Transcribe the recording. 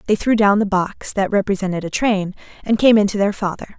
They threw down the box that represented a train and came into their father.